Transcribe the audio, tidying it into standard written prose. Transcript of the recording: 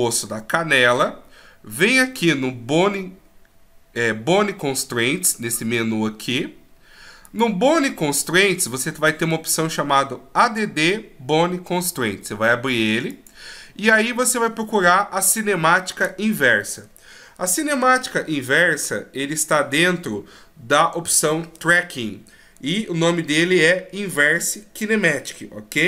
osso da canela, vem aqui no Bone Constraints, nesse menu aqui. No Bone Constraints, você vai ter uma opção chamada ADD Bone Constraints. Você vai abrir ele e aí você vai procurar a cinemática inversa. A cinemática inversa, ele está dentro da opção Tracking e o nome dele é Inverse Kinematic, ok?